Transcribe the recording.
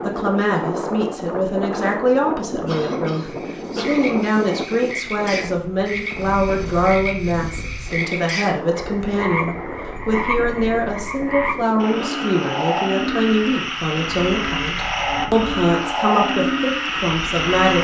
The clematis meets it with an exactly opposite way of growth, swinging down its great swags of many flowered garland masses into the head of its companion, with here and there a single flowering streamer making a tiny leaf on its own account. Old plants come up with thick clumps of matted